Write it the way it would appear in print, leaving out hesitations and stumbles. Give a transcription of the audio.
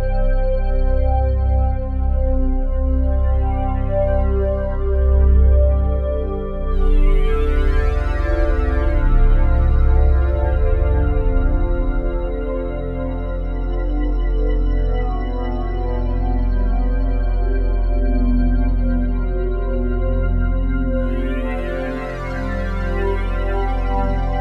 (no speech)